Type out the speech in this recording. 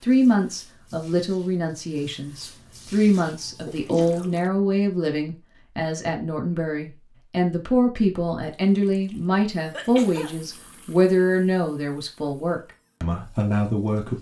3 months of little renunciations, 3 months of the old narrow way of living as at Norton Bury, and the poor people at Enderley might have full wages whether or no there was full work. And now the work of